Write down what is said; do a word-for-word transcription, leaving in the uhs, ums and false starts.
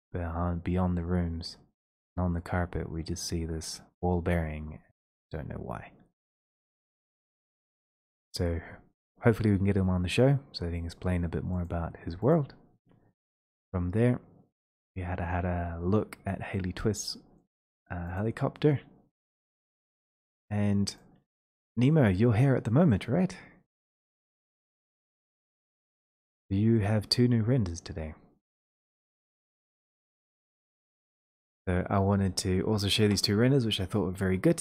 behind, beyond the rooms. And on the carpet we just see this ball bearing. Don't know why. So hopefully we can get him on the show so he can explain a bit more about his world. From there, we had a, had a look at Haley Twist's uh, helicopter. And Nemo, you're here at the moment, right? You have two new renders today. So I wanted to also share these two renders, which I thought were very good.